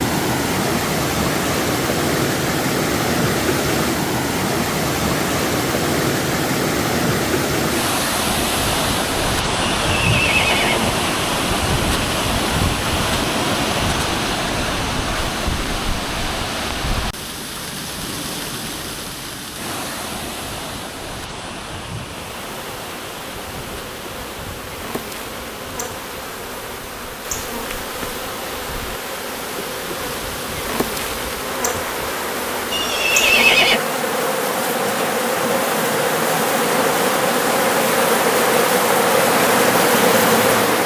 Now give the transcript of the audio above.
(no speech)